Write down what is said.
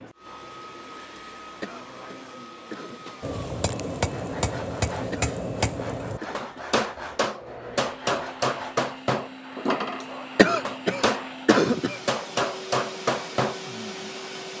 (no speech)